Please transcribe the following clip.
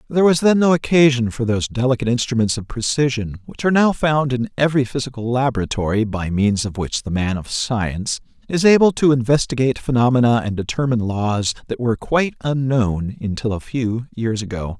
There was then no occasion for those delicate instruments of precision, which are now found in every physical laboratory by means of which the man of science is able to investigate phenomena and determine laws that were quite unknown until a few years ago.